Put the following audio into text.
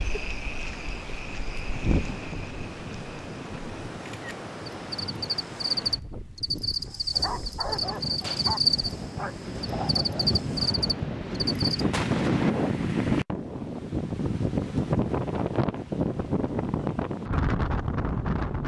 (no speech)